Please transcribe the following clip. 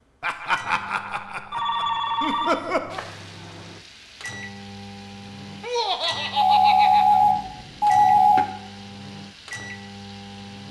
(no speech)